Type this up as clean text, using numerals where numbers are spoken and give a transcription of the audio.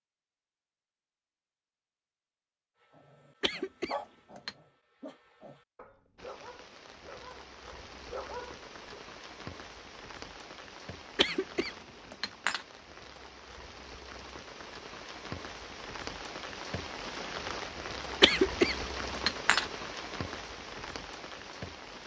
(no speech)